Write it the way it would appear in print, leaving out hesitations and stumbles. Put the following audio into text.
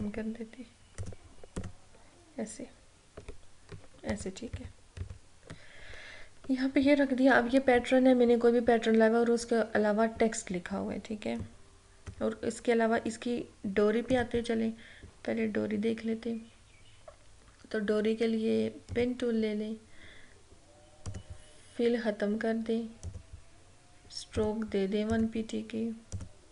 कर देती ऐसे ऐसे, ठीक है। यहाँ पे ये रख दिया। अब ये पैटर्न है, मैंने कोई भी पैटर्न लाया और उसके अलावा टेक्स्ट लिखा हुआ है, ठीक है। और इसके अलावा इसकी डोरी पे आते चले, पहले डोरी देख लेते। तो डोरी के लिए पेन टूल ले लें, फिल ख़त्म कर दें, स्ट्रोक दे दें 1 pt की,